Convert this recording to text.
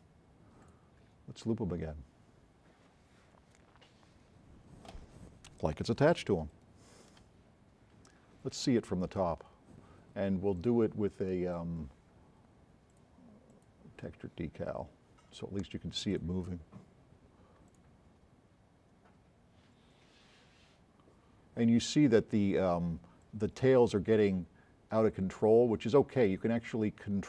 Let's loop them again. Like it's attached to them. Let's see it from the top. And we'll do it with a textured decal, so at least you can see it moving. And you see that the tails are getting out of control, which is okay. You can actually